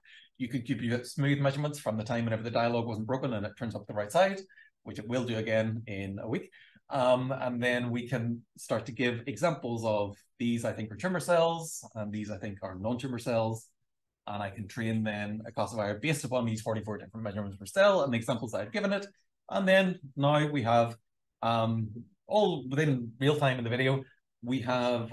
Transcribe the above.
You could give you smooth measurements from the time whenever the dialogue wasn't broken and it turns up the right side, which it will do again in a week. And then we can start to give examples of these I think are tumor cells, and these I think are non-tumor cells. And I can train then a classifier based upon these 44 different measurements per cell and the examples that I've given it. And then now we have, all within real time in the video, we have